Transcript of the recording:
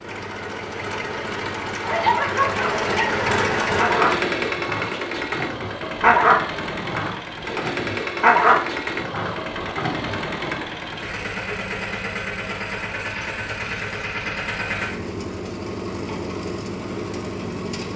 (no speech)